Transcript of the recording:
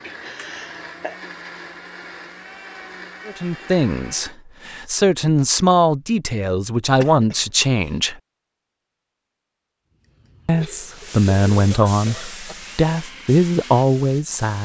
Certain things, certain small details which I want to change. Yes, the man went on, death is always sad.